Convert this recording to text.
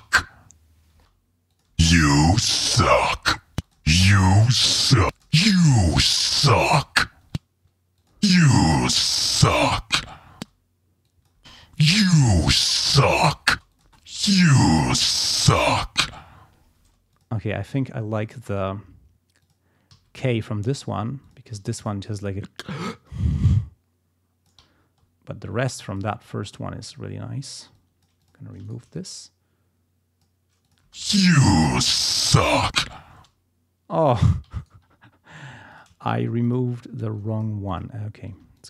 You suck. You suck. You suck. You suck. You suck. You suck. Okay, I think I like the K from this one, because this one just like a but the rest from that first one is really nice. I'm gonna remove this. You suck. Oh, I removed the wrong one. Okay, it's